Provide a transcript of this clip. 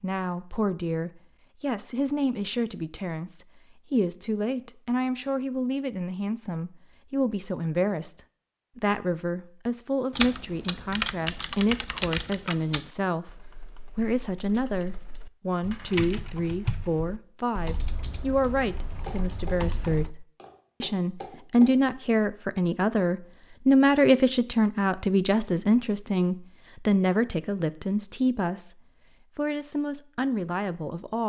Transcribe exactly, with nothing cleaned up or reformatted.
Now, poor dear, yes, his name is sure to be Terence, he is too late, and I am sure he will leave it in the hansom, he will be so embarrassed. That river, as full of mystery and contrast in its course as London itself. Where is such another? One, two, three, four, five. You are right, said Mister Beresford, and do not care for any other, no matter if it should turn out to be just as interesting, then never take a Lipton's tea bus, for it is the most unreliable of all.